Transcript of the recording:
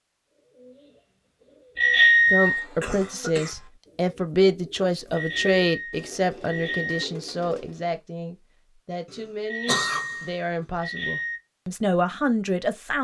Become apprentices, and forbid the choice of a trade except under conditions so exacting that to many they are impossible. No, 100, 1,000.